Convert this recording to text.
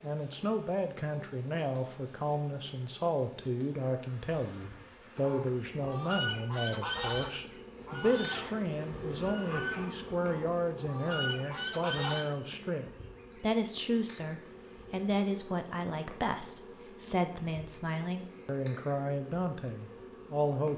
And it's no bad country now for calmness and solitude, I can tell you, though there's no money in that, of course. The bit of strand is only a few square yards in area, quite a narrow strip. That is true, sir, and that is what I like best, said the man, smiling. And cried Dante, all hope